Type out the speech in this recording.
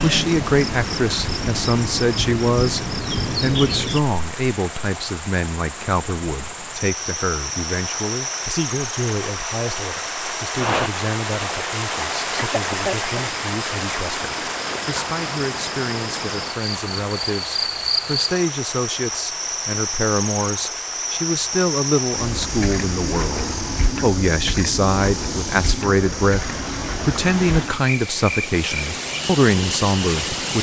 Was she a great actress, as some said she was? And would strong, able types of men like Cowperwood take to her eventually? To see great jewelry of highest order, the student should examine that of the ancients, such as the Egyptian, Greek, and Etruscan. Despite her experience with her friends and relatives, her stage associates, and her paramours, she was still a little unschooled in the world. Oh yes, she sighed, with aspirated breath, pretending a kind of suffocation, faltering and somber, with